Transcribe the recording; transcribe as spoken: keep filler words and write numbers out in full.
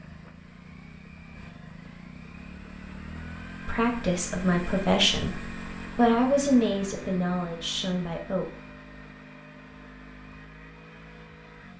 practice of my profession, but I was amazed at the knowledge shown by Ope.